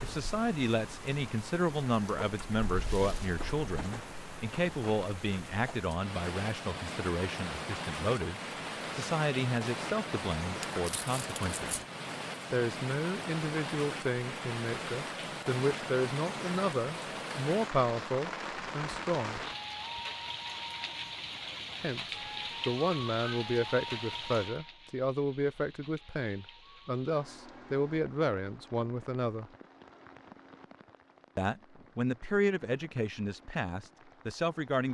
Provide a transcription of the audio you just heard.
If society lets any considerable number of its members grow up mere children, incapable of being acted on by rational consideration of distant motives, society has itself to blame for the consequences. There is no individual thing in nature than which there is not another more powerful and strong. Hence, the one man will be affected with pleasure, the other will be affected with pain, and thus they will be at variance one with another. That, when the period of education is past, the self-regarding